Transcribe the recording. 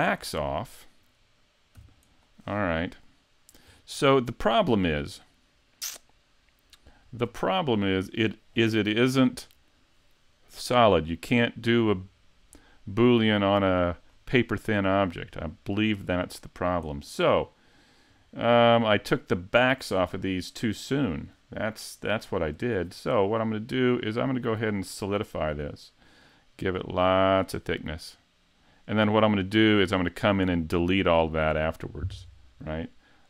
max off. All right. So the problem is it isn't solid. You can't do a Boolean on a paper thin object. I believe that's the problem. So I took the backs off of these too soon. That's what I did. So what I'm going to do is I'm going to go ahead and solidify this. Give it lots of thickness. And then what I'm going to do is I'm going to come in and delete all that afterwards, right?